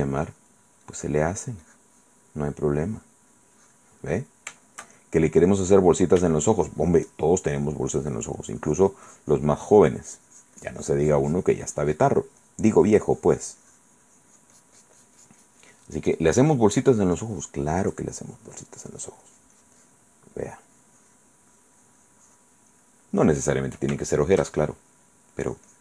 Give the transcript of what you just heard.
llamar, pues se le hacen, no hay problema. ¿Ve? Que le queremos hacer bolsitas en los ojos. Hombre, todos tenemos bolsas en los ojos, incluso los más jóvenes. Ya no se diga uno que ya está betarro. Digo viejo, pues. Así que, ¿le hacemos bolsitas en los ojos? Claro que le hacemos bolsitas en los ojos. Vea. No necesariamente tienen que ser ojeras, claro. Pero